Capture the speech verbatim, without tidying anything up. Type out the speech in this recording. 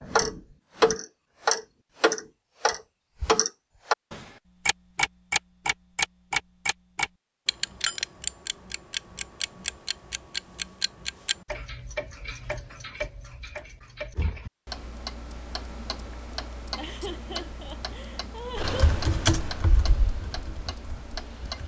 (no speech)